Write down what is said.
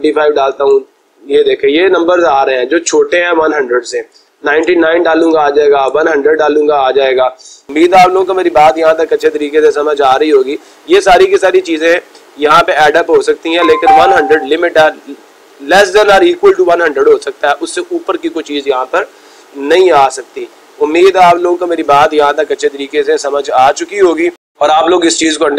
95 डालता हूँ, ये देखें ये नंबर्स आ रहे हैं जो छोटे हैं 100 से। 99 डालूंगा आ जाएगा, 100 डालूंगा आ जाएगा। उम्मीद आप लोगों को मेरी बात यहाँ तक अच्छे तरीके से समझ आ रही होगी। ये सारी की सारी चीज़ें यहाँ पे एडअप हो सकती हैं, लेकिन 100 लिमिट है, लेस देन और इक्वल टू 100 हो सकता है, उससे ऊपर की कोई चीज़ यहाँ पर नहीं आ सकती। उम्मीद आप लोगों को मेरी बात यहाँ तक अच्छे तरीके से समझ आ चुकी होगी और आप लोग इस चीज़ को